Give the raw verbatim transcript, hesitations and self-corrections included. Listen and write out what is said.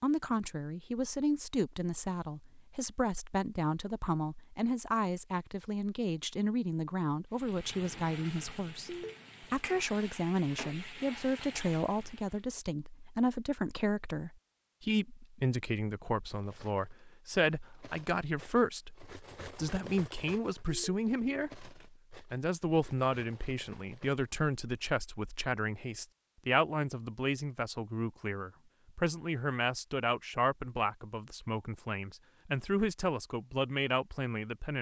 On the contrary, he was sitting stooped in the saddle his breast bent down to the pummel, and his eyes actively engaged in reading the ground over which he was guiding his horse. After a short examination, he observed a trail altogether distinct, and of a different character. He, indicating the corpse on the floor, said, "I got here first. Does that mean Cain was pursuing him here?" And as the wolf nodded impatiently, the other turned to the chest with chattering haste. The outlines of the blazing vessel grew clearer. Presently her mast stood out sharp and black above the smoke and flames, and through his telescope Blood made out plainly the pennant